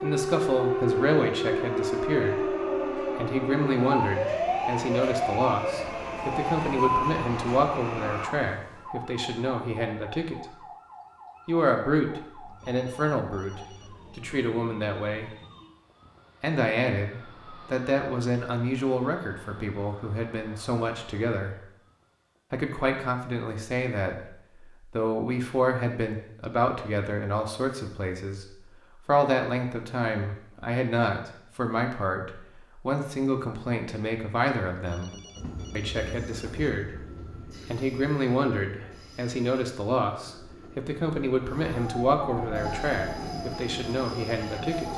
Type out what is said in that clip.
In the scuffle, his railway check had disappeared, and he grimly wondered, as he noticed the loss, if the company would permit him to walk over their track if they should know he hadn't a ticket. You are a brute, an infernal brute, to treat a woman that way. And I added that that was an unusual record for people who had been so much together. I could quite confidently say that, though we four had been about together in all sorts of places, for all that length of time, I had not, for my part, one single complaint to make of either of them. My check had disappeared, and he grimly wondered, as he noticed the loss, if the company would permit him to walk over their track if they should know he hadn't a ticket.